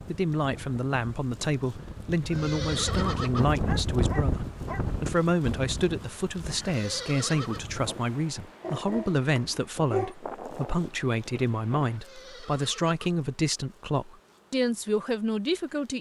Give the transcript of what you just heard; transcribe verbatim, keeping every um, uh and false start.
The dim light from the lamp on the table lent him an almost startling likeness to his brother, and for a moment I stood at the foot of the stairs, scarce able to trust my reason. The horrible events that followed were punctuated in my mind by the striking of a distant clock. Audience will have no difficulty